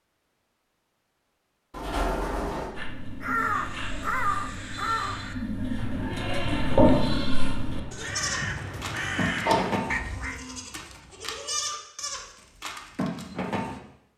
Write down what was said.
(no speech)